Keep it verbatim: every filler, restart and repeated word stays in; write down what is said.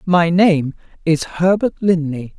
My name is Herbert Linley.